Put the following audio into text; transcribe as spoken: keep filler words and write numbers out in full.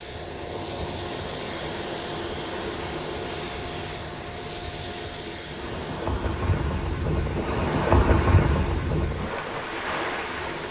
(no speech)